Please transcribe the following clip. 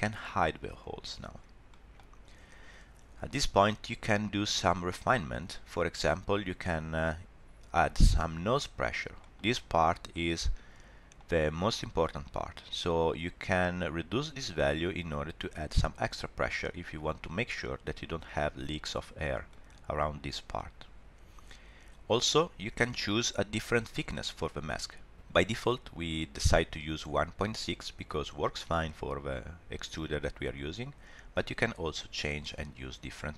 can hide the holes now. At this point you can do some refinement. For example, you can add some nose pressure. This part is the most important part, so you can reduce this value in order to add some extra pressure if you want to make sure that you don't have leaks of air around this part. Also, you can choose a different thickness for the mask. By default we decide to use 1.6 because works fine for the extruder that we are using, but you can also change and use different